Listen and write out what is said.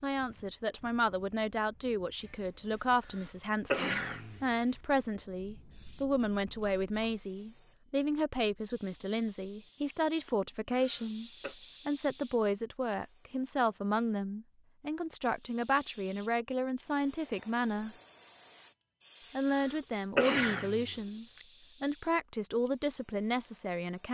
I answered that my mother would no doubt do what she could to look after Mrs. Hanson, and presently the woman went away with Maisie, leaving her papers with Mr. Lindsey. He studied fortification, and set the boys at work, himself among them, in constructing a battery in a regular and scientific manner, and learned with them all the evolutions, and practised all the discipline necessary in a